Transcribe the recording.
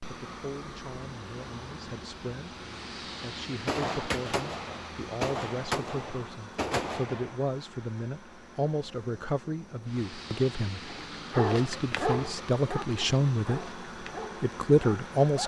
but the cold charm in her eyes had spread as she hovered before him to all the rest of her person, so that it was, for the minute, almost a recovery of youth to give him. Her wasted face delicately shone with it. It glittered almost